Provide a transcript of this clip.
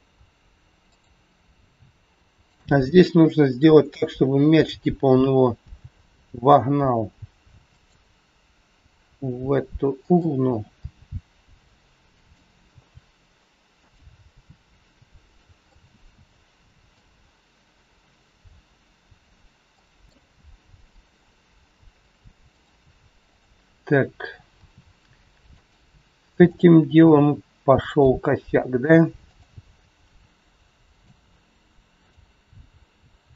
А здесь нужно сделать так, чтобы мяч, типа, он его вогнал в эту урну. Так, с этим делом пошел косяк, да?